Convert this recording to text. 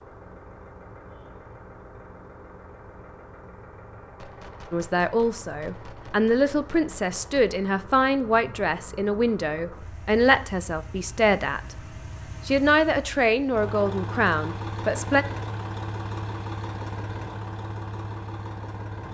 was there also, and the little princess stood in her fine white dress in a window and let herself be stared at. She had neither a train nor a golden crown, but splendid